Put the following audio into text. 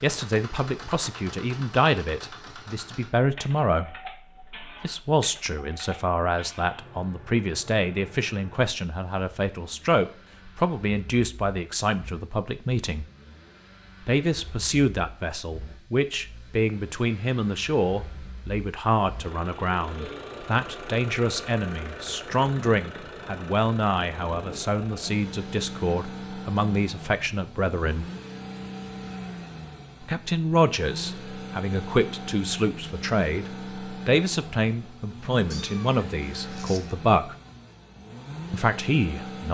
Yesterday the public prosecutor even died of it. It is to be buried tomorrow." This was true insofar as that on the previous day the official in question had had a fatal stroke, probably induced by the excitement of the public meeting. Davis pursued that vessel, which, being between him and the shore, laboured hard to run aground. That dangerous enemy, strong drink, had well nigh, however, sown the seeds of discord among these affectionate brethren. Captain Rogers having equipped 2 sloops for trade, Davis obtained employment in one of these, called the Buck. In fact, he,